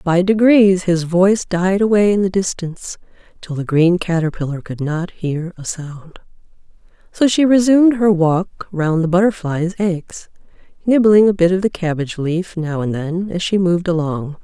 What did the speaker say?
By degrees his voice died away in the distance, till the green caterpillar could not hear a sound. So she resumed her walk round the butterfly's eggs, nibbling a bit of the cabbage leaf now and then as she moved along.